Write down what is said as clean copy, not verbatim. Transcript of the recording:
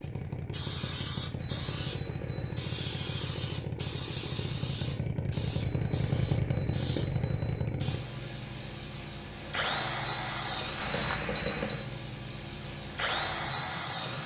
(no speech)